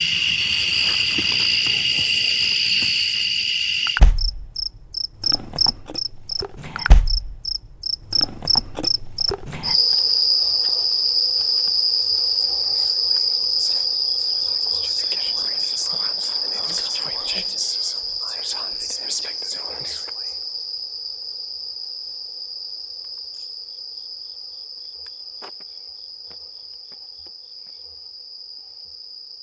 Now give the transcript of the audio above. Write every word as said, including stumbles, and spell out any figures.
(no speech)